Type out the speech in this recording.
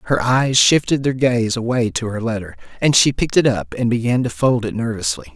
Her eyes shifted their gaze away to her letter, and she picked it up and began to fold it nervously.